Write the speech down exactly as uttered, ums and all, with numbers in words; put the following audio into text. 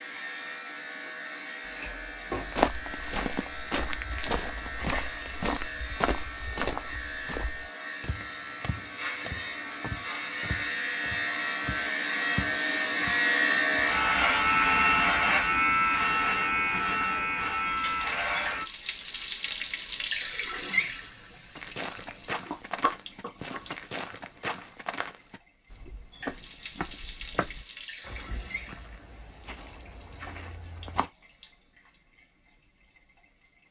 (no speech)